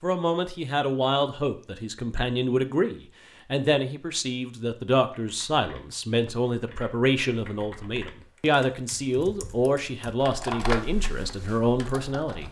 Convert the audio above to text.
For a moment he had a wild hope that his companion would agree, and then he perceived that the doctor's silence meant only the preparation of an ultimatum. She either concealed, or she had lost any great interest in her own personality.